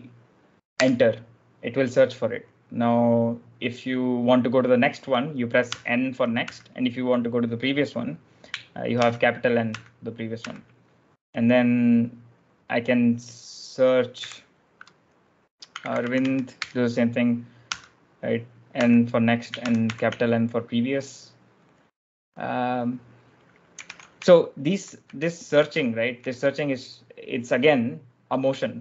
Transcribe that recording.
enter, it will search for it. Now, if you want to go to the next one, you press N for next. And if you want to go to the previous one, you have capital N, the previous one. And then I can search Arvind, do the same thing, right? N for next and capital N for previous. So this searching, right? This searching it's again a motion.